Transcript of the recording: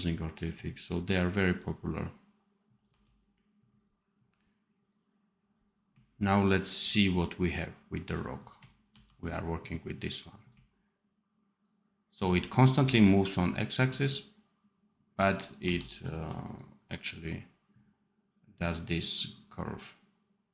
using RTFX, so they are very popular. Now let's see what we have with the rock. We are working with this one. So it constantly moves on x-axis, but it actually does this curve.